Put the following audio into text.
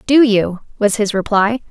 "Do you?" was his reply.